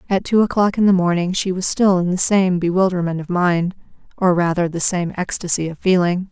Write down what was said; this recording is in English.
At 2 o'clock in the morning she was still in the same bewilderment of mind, or rather the same ecstasy of feeling.